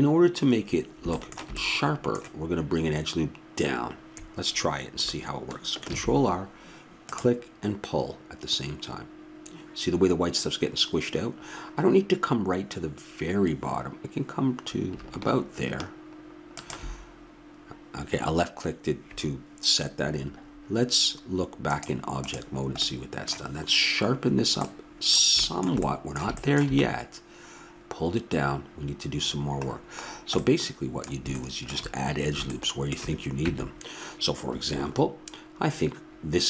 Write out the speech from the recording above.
In order to make it look sharper, we're going to bring an edge loop down. Let's try it and see how it works. Control R, click and pull at the same time. See the way the white stuff's getting squished out? I don't need to come right to the very bottom. I can come to about there. Okay, I left clicked it to set that in. Let's look back in object mode and see what that's done. That's sharpened this up somewhat. We're not there yet. Pulled it down. We need to do some more work. So basically what you do is you just add edge loops where you think you need them. So for example, I think this